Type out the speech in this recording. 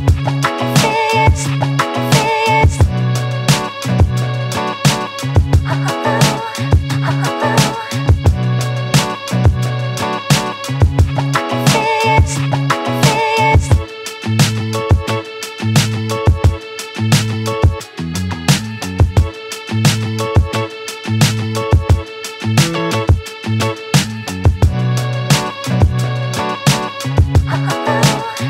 (no speech)